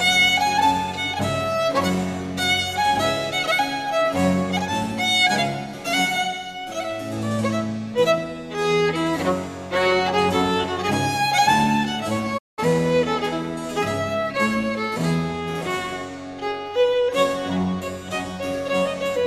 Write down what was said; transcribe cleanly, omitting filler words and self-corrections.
(no speech)